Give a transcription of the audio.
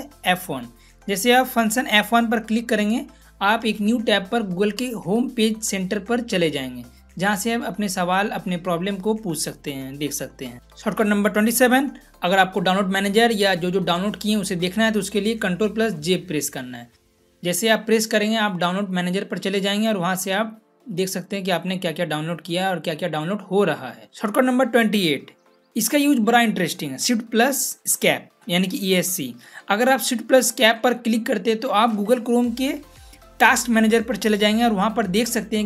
F1। जैसे आप function F1 पर क्लिक करेंगे आप एक न्यू टैब पर गूगल के होम पेज सेंटर पर चले जाएंगे, जहां से आप अपने सवाल अपने प्रॉब्लम को पूछ सकते हैं, देख सकते हैं। शॉर्टकट नंबर 27, अगर आपको डाउनलोड मैनेजर या जो डाउनलोड किए उसे देखना है तो उसके लिए Ctrl+J प्रेस करना है। जैसे आप प्रेस करेंगे आप डाउनलोड मैनेजर पर चले जाएंगे और वहां से आप देख सकते हैं कि आपने क्या क्या डाउनलोड किया और क्या क्या डाउनलोड हो रहा है। शॉर्टकट नंबर 28, इसका यूज बड़ा इंटरेस्टिंग है, Shift+Escape यानी कि ESC। अगर आप Shift+Escape पर क्लिक करते हैं तो आप गूगल क्रोम के टास्क मैनेजर पर चले जाएंगे और वहां पर देख सकते हैं